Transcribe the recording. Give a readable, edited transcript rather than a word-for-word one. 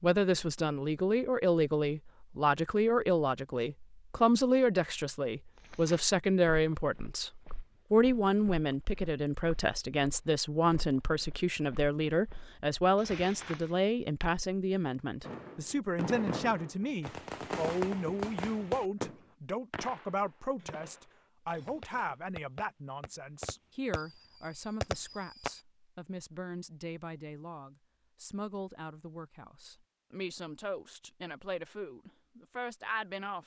Whether this was done legally or illegally, logically or illogically, clumsily or dexterously, was of secondary importance. 41 women picketed in protest against this wanton persecution of their leader, as well as against the delay in passing the amendment. The superintendent shouted to me, "Oh, no, you won't. Don't talk about protest. I won't have any of that nonsense." Here are some of the scraps of Miss Burns' day-by-day log, smuggled out of the workhouse. "Me some toast and a plate of food. First, I'd been off